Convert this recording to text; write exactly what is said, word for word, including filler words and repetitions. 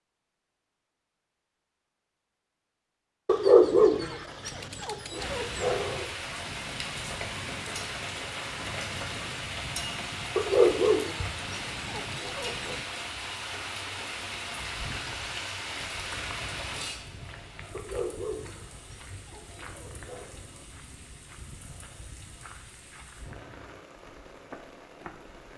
(no speech)